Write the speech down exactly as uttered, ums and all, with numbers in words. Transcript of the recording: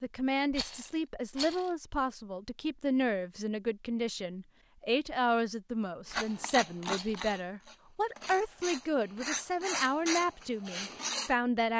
The command is to sleep as little as possible to keep the nerves in a good condition. Eight hours at the most, and seven would be better. What earthly good would a seven-hour nap do me? Found that out.